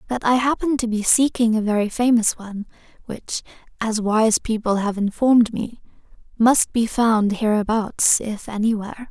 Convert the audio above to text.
that I happen to be seeking a very famous one, which, as wise people have informed me, must be found hereabouts, if anywhere.